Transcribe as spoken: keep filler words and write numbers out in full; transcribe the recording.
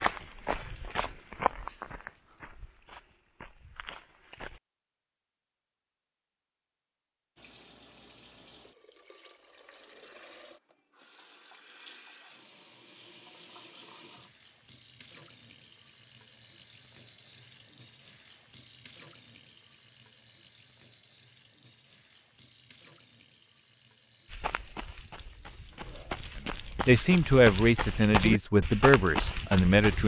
They seem to have race affinities with the Berbers on the Mediterranean.